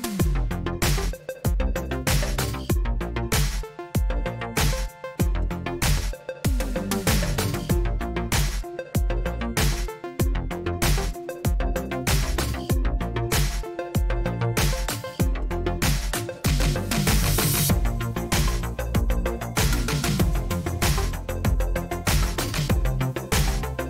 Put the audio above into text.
(no speech)